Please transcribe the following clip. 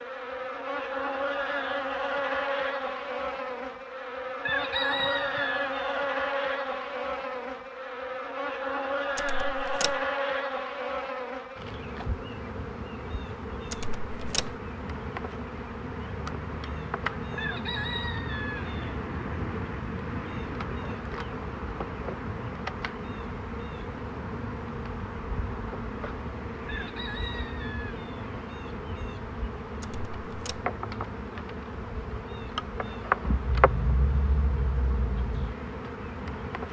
(no speech)